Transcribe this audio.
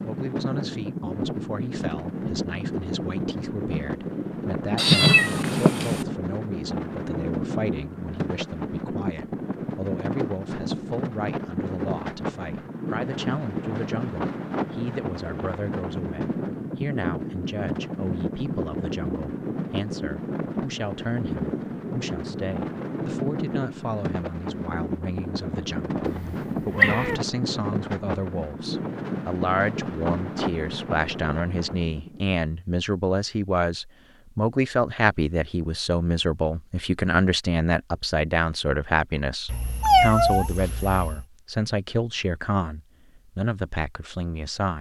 Mowgli was on his feet almost before he fell. His knife and his white teeth were bared. And at that moment, he killed both for no reason but that they were fighting when he wished them to be quiet, although every wolf has full right under the law to fight. Cry the challenge through the jungle. He that was our brother goes away. Hear now and judge, O ye people of the jungle. Answer, who shall turn him? Who shall stay? The four did not follow him on these wild ringings of the jungle, but went off to sing songs with other wolves. A large, warm tear splashed down on his knee, and, miserable as he was, Mowgli felt happy that he was so miserable, if you can understand that upside-down sort of happiness. Council of the Red Flower, since I killed Shere Khan, none of the pack could fling me aside.